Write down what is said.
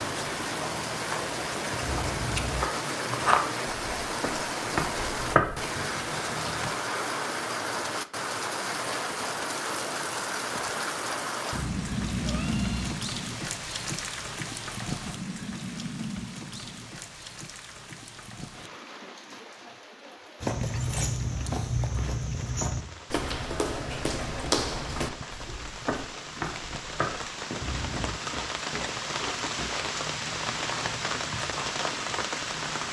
(no speech)